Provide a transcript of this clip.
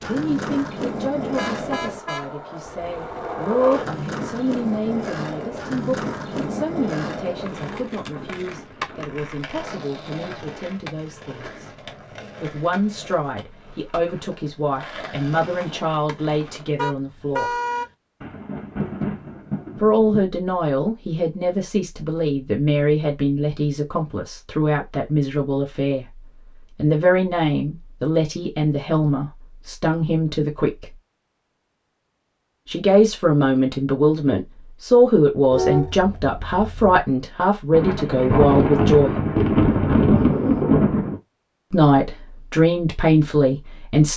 Then you think the judge will be satisfied if you say, "Lord, I had so many names in my visiting book and so many invitations I could not refuse that it was impossible for me to attend to those things." With one stride, he overtook his wife, and mother and child lay together on the floor. For all her denial, he had never ceased to believe that Mary had been Letty's accomplice throughout that miserable affair, and the very name, the Letty and the Helmer, stung him to the quick. She gazed for a moment in bewilderment, saw who it was, and jumped up, half frightened, half ready to go wild with joy. Night dreamed painfully, and